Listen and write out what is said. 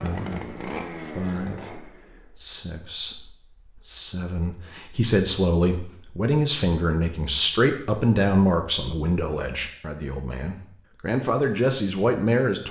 5, 6, 7, he said slowly, wetting his finger and making straight up and down marks on the window ledge, cried the old man. Grandfather Jesse's white mare is